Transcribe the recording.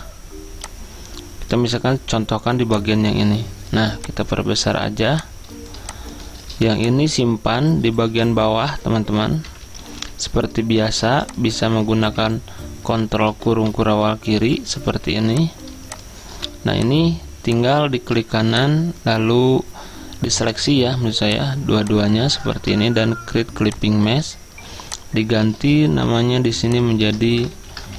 Kita misalkan contohkan di bagian yang ini. Nah, kita perbesar aja. Yang ini simpan di bagian bawah, teman-teman. Seperti biasa, bisa menggunakan kontrol kurung kurawal kiri seperti ini. Nah, ini tinggal diklik kanan lalu diseleksi ya, menurut saya dua-duanya seperti ini, dan create clipping mesh. Diganti namanya di sini menjadi